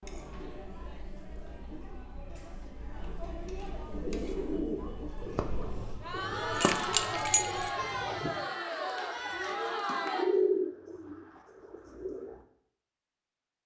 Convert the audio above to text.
(no speech)